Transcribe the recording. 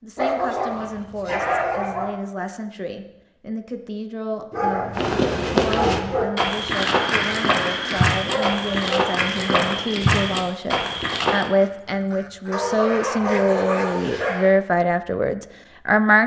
The same custom was enforced as late as last century. In the Cathedral of Rome, when the Bishop Fernando tried in January 1792 to abolish it, and which were so singularly verified afterwards, are marked